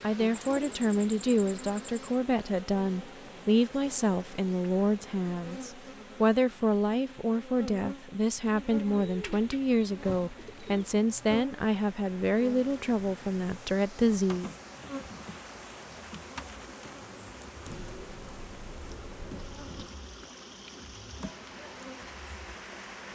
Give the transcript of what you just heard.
I therefore determined to do as Dr. Corbett had done, leave myself in the Lord's hands. Whether for life or for death, this happened more than 20 years ago, and since then I have had very little trouble from that dread disease.